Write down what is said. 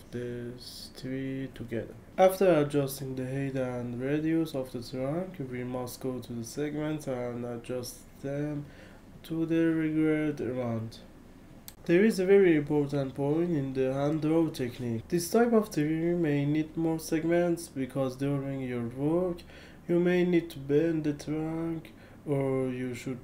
these three together. After adjusting the height and radius of the trunk, we must go to the segments and adjust them to the required amount. There is a very important point in the hand draw technique. This type of tree may need more segments because during your work you may need to bend the trunk, or you should